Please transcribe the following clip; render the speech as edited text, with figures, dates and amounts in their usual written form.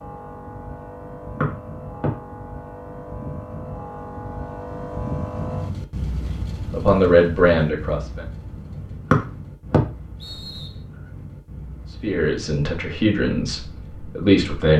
Upon the red brand across bend. Spheres and tetrahedrons, at least within